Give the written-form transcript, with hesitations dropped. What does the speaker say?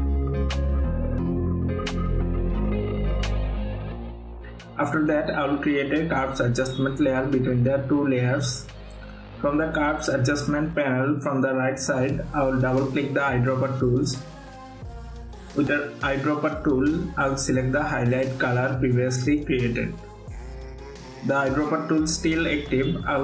After that, I will create a curves adjustment layer between the two layers. From the curves adjustment panel from the right side, I will double click the eyedropper tools. With the eyedropper tool, I will select the highlight color previously created. The eyedropper tool still active.